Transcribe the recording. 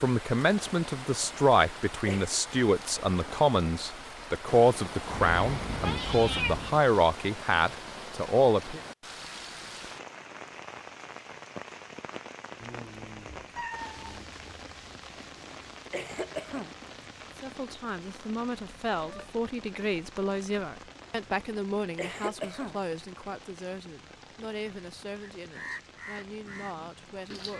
From the commencement of the strife between the Stuarts and the Commons, the cause of the Crown and the cause of the hierarchy had, to all appearance, several times the thermometer fell to 40 degrees below zero. Back in the morning, the house was closed and quite deserted. Not even a servant in it, and I knew not where to look.